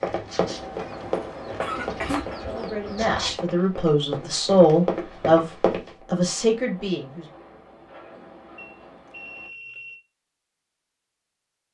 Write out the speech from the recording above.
Celebrating Mass for the repose of the soul of a sacred being whose